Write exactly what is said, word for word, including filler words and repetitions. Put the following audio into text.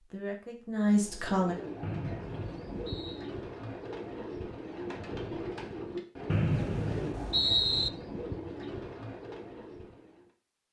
The recognized caller.